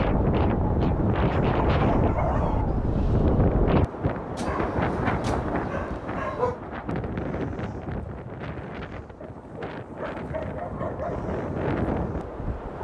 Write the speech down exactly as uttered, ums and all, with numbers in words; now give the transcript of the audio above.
(no speech)